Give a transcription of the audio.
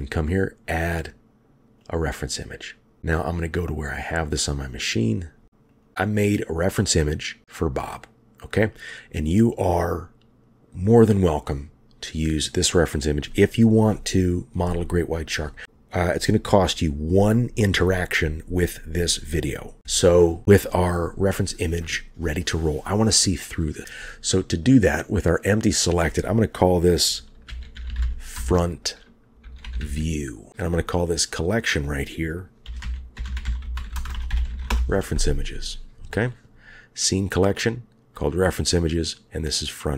We come here, add a reference image. Now I'm going to go to where I have this on my machine. I made a reference image for Bob, okay? And you are more than welcome to use this reference image if you want to model a great white shark. It's going to cost you 1 interaction with this video. So with our reference image ready to roll, I want to see through this. So to do that, with our empty selected, I'm going to call this front view. And I'm going to call this collection right here reference images. Okay? Scene collection called reference images, and this is front